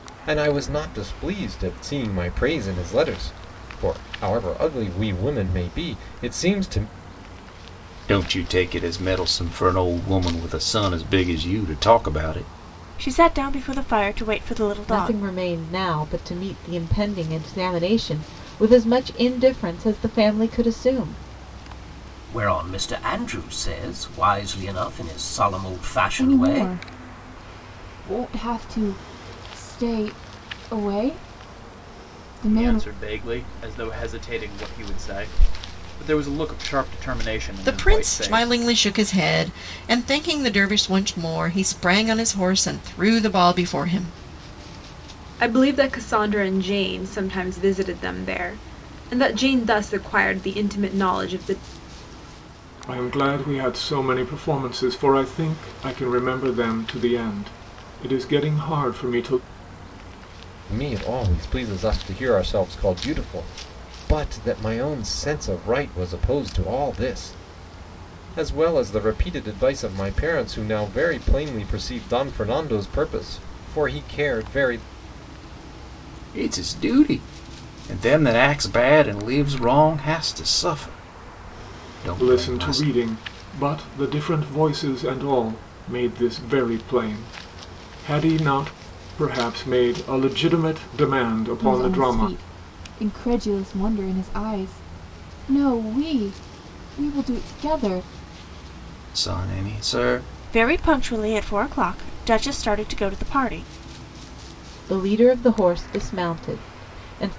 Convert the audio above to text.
and I was not displeased at seeing my praise in his letters, for however ugly we women may be, it seems to... Don't you take it as meddlesome for an old woman with a son as big as you to talk about it. She sat down before the fire to wait for the little dog. Nothing remained now but to meet the impending examination with as much indifference as the family could assume. Whereon Mr. Andrews says, wisely enough in his solemn old-fashioned way, won't have to stay away? He answered vaguely, as though hesitating what he would say. But there was a look of sharp determination in his white face. The prince smilingly shook his head, and thanking the dervish once more, he sprang on his horse and threw the ball before him. I believe that Cassandra and Jane sometimes visited them there, and that Jane thus acquired the intimate knowledge of the... I am glad we had so many performances, for I think I can remember them to the end. It is getting hard for me to... Me it always pleases us to hear ourselves called beautiful, but that my own sense of right was opposed to all this, as well as the repeated advice of my parents, who now very plainly perceived Don Fernando's purpose, for he cared very... It's his duty, and them that acts bad and lives wrong has to suffer. Don't listen to reading, but the different voices and all made this very plain. Had he not perhaps made a legitimate demand upon the drama? Feet, incredulous wonder in his eyes. No, we will do it together. Son, any, sir? Very punctually at 4 o'clock, Duchess started to go to the party. The leader of the horse dismounted, and